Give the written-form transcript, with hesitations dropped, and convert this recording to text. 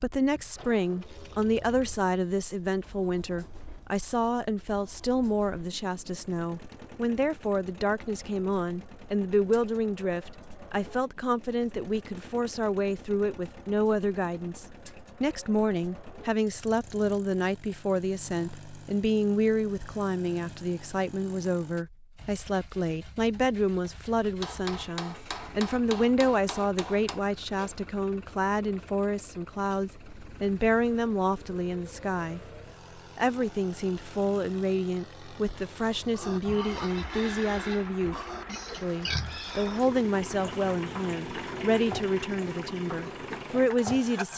But the next spring, on the other side of this eventful winter, I saw and felt still more of the Shasta snow. When therefore the darkness came on, and the bewildering drift, I felt confident that we could force our way through it with no other guidance. Next morning, having slept little the night before the ascent, and being weary with climbing after the excitement was over, I slept late. My bedroom was flooded with sunshine, and from the window I saw the great white Shasta cone clad in forests and clouds and bearing them loftily in the sky. Everything seemed full and radiant with the freshness and beauty and enthusiasm of youth, though holding myself well in hand, ready to return to the timber. For it was easy to